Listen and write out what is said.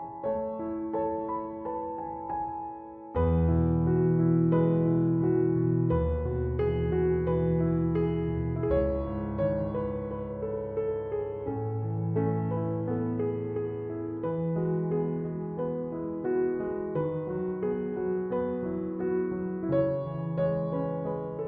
(no speech)